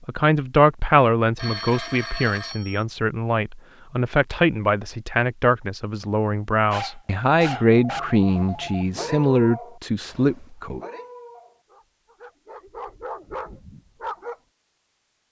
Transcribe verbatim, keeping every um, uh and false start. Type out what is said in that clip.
A kind of dark pallor lent him a ghostly appearance in the uncertain light, an effect heightened by the satanic darkness of his lowering brows. A high-grade cream cheese similar to slip coat.